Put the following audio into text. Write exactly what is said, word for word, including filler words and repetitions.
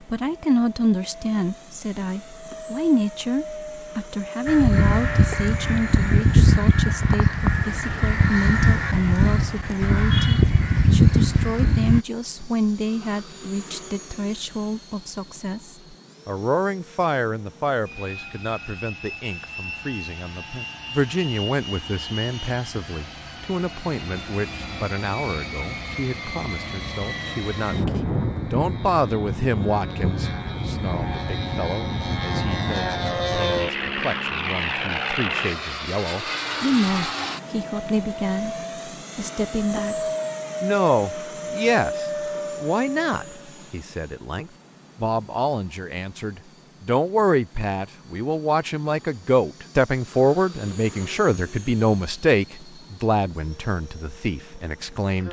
"But I cannot understand," said I, "why nature, after having allowed the Sagemen to reach such a state of physical, mental, and moral superiority, should destroy them just when they had reached the threshold of success." A roaring fire in the fireplace could not prevent the ink from freezing on the pen. Virginia went with this man passively to an appointment which, but an hour ago, she had promised herself she would not keep. "Don't bother with him, Watkins," snarled the big fellow, as he felt his companion's complexion run through three shades of yellow. "You know," he hotly began, stepping back. "No, yes, why not?" he said at length. Bob Ollinger answered, "Don't worry, Pat, we will watch him like a goat." Stepping forward and making sure there could be no mistake, Gladwin turned to the thief and exclaimed,